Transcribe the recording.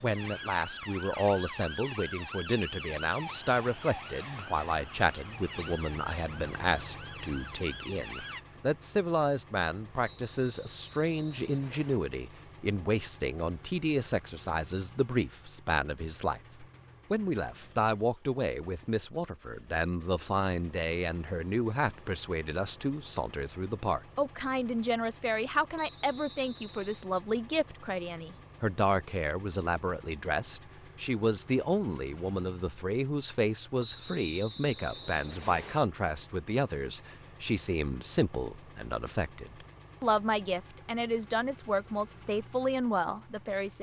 When at last we were all assembled waiting for dinner to be announced, I reflected, while I chatted with the woman I had been asked to take in, that civilized man practices a strange ingenuity in wasting on tedious exercises the brief span of his life. When we left, I walked away with Miss Waterford, and the fine day and her new hat persuaded us to saunter through the park. Oh, kind and generous fairy, how can I ever thank you for this lovely gift? Cried Annie. Her dark hair was elaborately dressed. She was the only woman of the three whose face was free of makeup, and by contrast with the others, she seemed simple and unaffected. Love my gift, and it has done its work most faithfully and well, the fairy said.